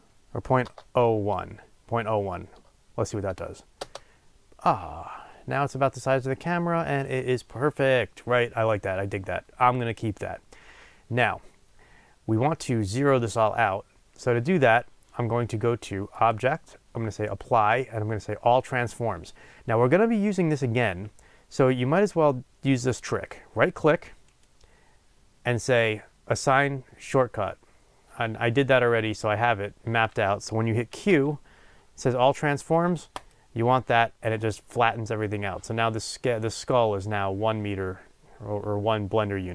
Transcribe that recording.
or 0.01. Let's see what that does. Now it's about the size of the camera, and it is perfect, right? I like that. I dig that. I'm going to keep that. Now, we want to zero this all out. So to do that, I'm going to go to Object. I'm going to say Apply, and I'm going to say All Transforms. Now, we're going to be using this again, so you might as well use this trick. Right-click and say Assign Shortcut. And I did that already, so I have it mapped out. So when you hit Q, it says All Transforms. You want that, and it just flattens everything out. So now the skull is now 1 meter or 1 Blender unit.